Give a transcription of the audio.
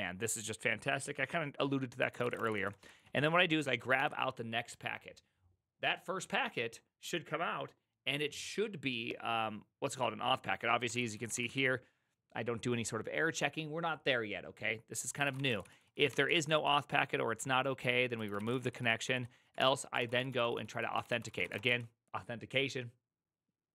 And this is just fantastic. I kind of alluded to that code earlier. And then what I do is I grab out the next packet. That first packet should come out, and it should be what's called an auth packet. Obviously, as you can see here, I don't do any sort of error checking. We're not there yet, okay? This is kind of new. If there is no auth packet or it's not okay, then we remove the connection. Else, I then go and try to authenticate. Again, authentication.